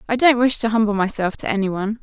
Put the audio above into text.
I don't wish to humble myself to anyone.